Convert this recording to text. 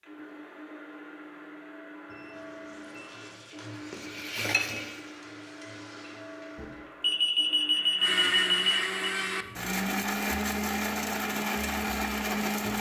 (no speech)